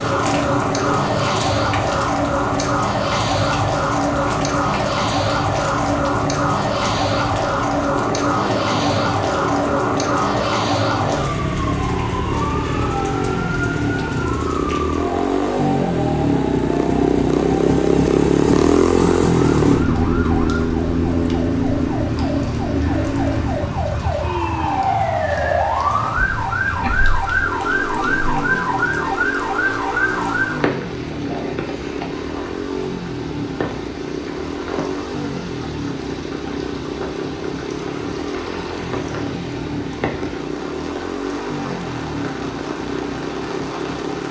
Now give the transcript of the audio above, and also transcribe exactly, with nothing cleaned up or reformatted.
(no speech)